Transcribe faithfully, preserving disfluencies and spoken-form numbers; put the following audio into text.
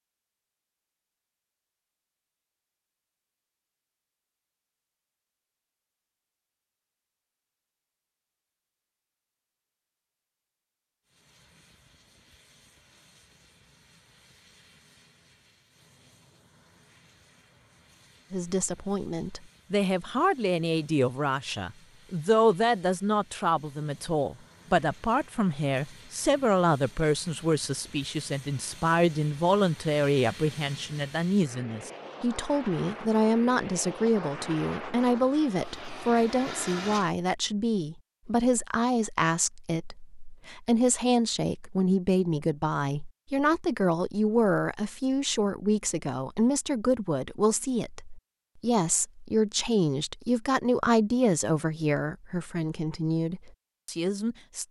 His disappointment. They have hardly any idea of Russia, though that does not trouble them at all. But apart from her, several other persons were suspicious and inspired involuntary apprehension and uneasiness. You told me that I am not disagreeable to you, and I believe it, for I don't see why that should be. But his eyes asked it, and his handshake when he bade me goodbye. You're not the girl you were a few short weeks ago, and Mister Goodwood will see it. Yes, you're changed. You've got new ideas over here, her friend continued.